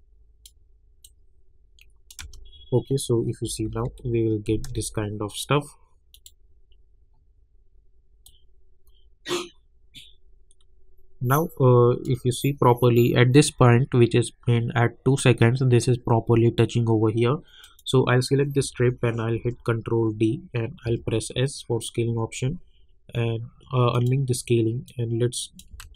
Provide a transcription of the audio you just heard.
Okay, so if you see now, we will get this kind of stuff. Now if you see properly at this point, which is in at 2 seconds, this is properly touching over here. So I'll select this strip and I'll hit Ctrl D and I'll press S for scaling option and unlink the scaling, and let's